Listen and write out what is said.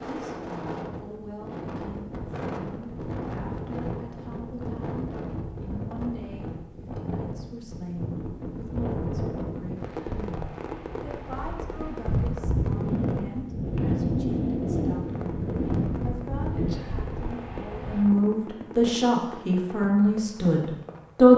this overwhelming feeling after at Hamilton in one day 50 knights were slain, with moments of great agony. They advised Earl Douglas on Kent as he chained its stout anchor, as that its captain o'ermoved the shop he firmly stood. Though